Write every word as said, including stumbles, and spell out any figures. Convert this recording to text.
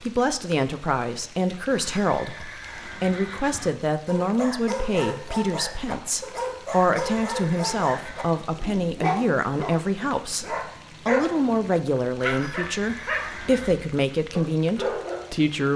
He blessed the enterprise and cursed Harold, and requested that the Normans would pay Peter's pence, or a tax to himself of a penny a year on every house, a little more regularly in future, if they could make it convenient. Teacher